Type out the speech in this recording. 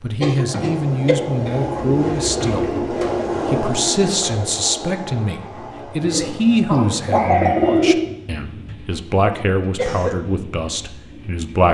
but he has even used me more cruelly still. He persists in suspecting me. It is he who's having me watched. His black hair was powdered with dust, and his black